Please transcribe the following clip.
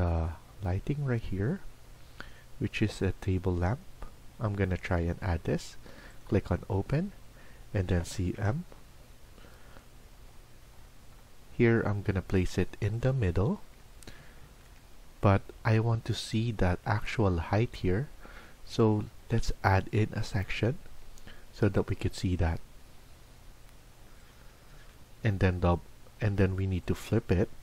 lighting right here, which is a table lamp. I'm gonna try and add this. Click on open and then CM. Here I'm gonna place it in the middle, but I want to see that actual height here, so let's add in a section so that we could see that. And then we need to flip it